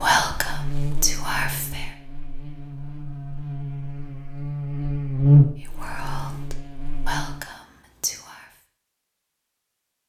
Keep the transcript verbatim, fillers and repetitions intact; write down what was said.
Welcome to our fairy world. Welcome to our